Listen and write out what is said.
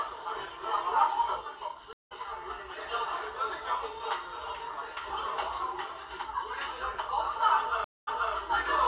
(no speech)